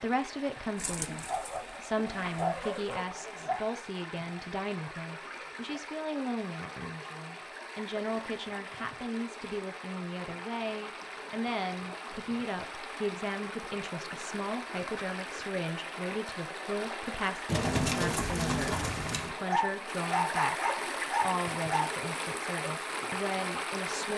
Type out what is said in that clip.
The rest of it comes later, sometime when Piggy asks Dulcie again to dine with her, and she's feeling lonely as usual, and General Kitchener happens to be looking the other way, and then, picking it up, he examines with interest a small hypodermic syringe rated to the full capacity of the first cylinder, the plunger drawn back, all ready for instant service, when, in a